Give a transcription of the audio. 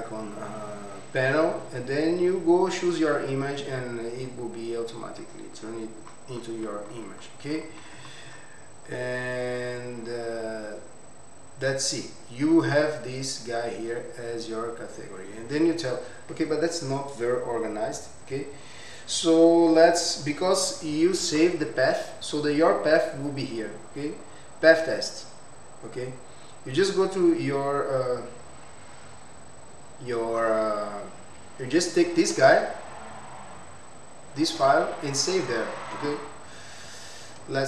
on panel, and then you go choose your image and it will be automatically turn it into your image. Okay, and that's it. You have this guy here as your category, and then you tell, okay, but that's not very organized. Okay, so let's, because you save the path, so that your path will be here. Okay, path test. Okay, you just go to your you just take this guy, this file, and save there. Okay, let's